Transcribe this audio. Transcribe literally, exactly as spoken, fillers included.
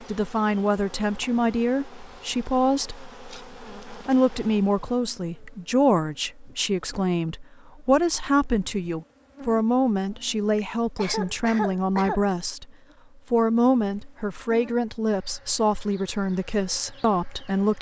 "Did the fine weather tempt you, my dear?" She paused, and looked at me more closely. "George!" she exclaimed, "what has happened to you?" For a moment she lay helpless and trembling on my breast. For a moment her fragrant lips softly returned the kiss, stopped, and looked